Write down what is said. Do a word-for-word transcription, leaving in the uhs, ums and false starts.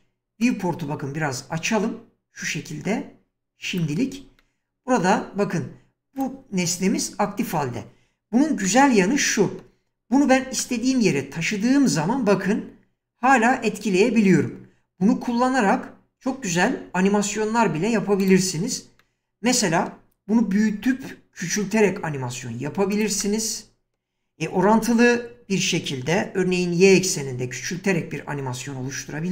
Viewport'u bakın biraz açalım. Şu şekilde şimdilik. Burada bakın bu nesnemiz aktif halde. Bunun güzel yanı şu. Bunu ben istediğim yere taşıdığım zaman bakın hala etkileyebiliyorum. Bunu kullanarak çok güzel animasyonlar bile yapabilirsiniz. Mesela bunu büyütüp küçülterek animasyon yapabilirsiniz. E, orantılı bir şekilde örneğin y ekseninde küçülterek bir animasyon oluşturabilirsiniz.